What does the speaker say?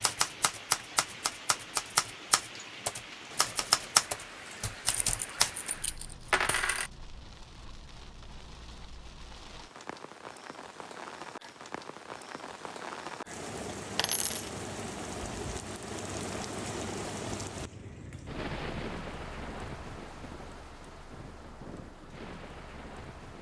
(no speech)